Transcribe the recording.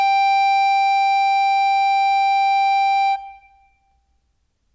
(no speech)